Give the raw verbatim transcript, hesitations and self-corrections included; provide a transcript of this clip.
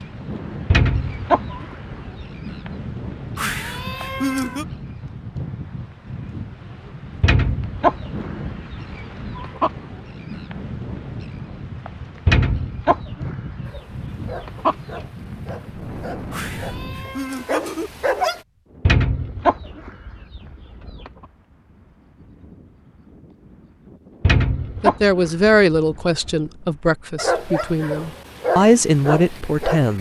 But there was very little question of breakfast between them. Lies in what it portends.